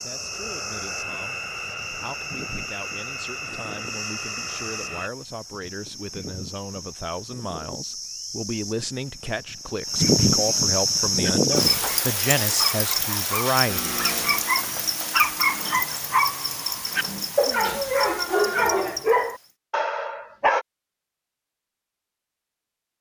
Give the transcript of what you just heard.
That's true, admitted Tom. How can we pick out any certain time when we can be sure that wireless operators within a zone of 1,000 miles will be listening to catch clicks which call for help from the unknown? The genus has 2 varieties.